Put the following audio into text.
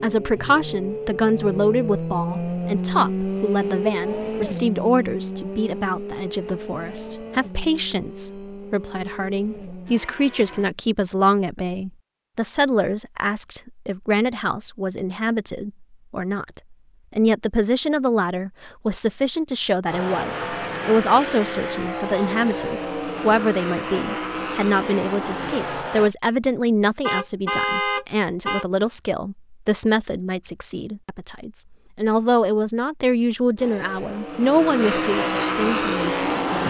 As a precaution, the guns were loaded with ball, and Top, who led the van, received orders to beat about the edge of the forest. "Have patience," replied Harding. "These creatures cannot keep us long at bay." The settlers asked if Granite House was inhabited or not, and yet the position of the latter was sufficient to show that it was. It was also certain that the inhabitants, whoever they might be, had not been able to escape. There was evidently nothing else to be done, and, with a little skill, this method might succeed. Appetites. And although it was not their usual dinner hour, no one refused to strengthen themselves